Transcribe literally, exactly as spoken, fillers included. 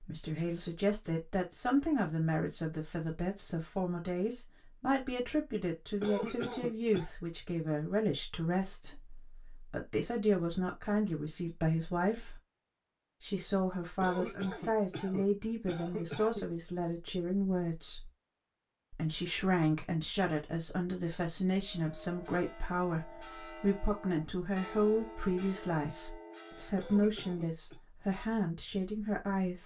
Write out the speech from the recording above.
Mister Hale suggested that something of the merits of the feather-beds of former days might be attributed to the activity of youth, which gave a relish to rest. But this idea was not kindly received by his wife. She saw her father's anxiety lay deeper than the source of his latter cheering words, and she shrank and shuddered as under the fascination of some great power repugnant to her whole previous life, sat motionless, her hand shading her eyes.